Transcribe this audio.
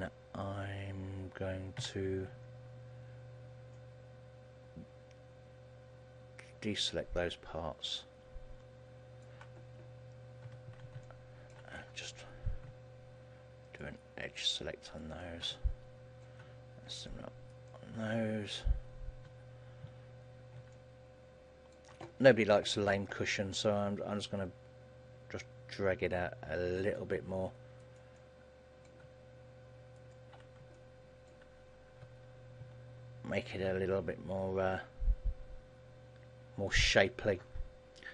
I'm going to deselect those parts and just do an edge select on those, similar on those. Nobody likes a lame cushion, so I'm just going to just drag it out a little bit more. Make it a little bit more more shapely.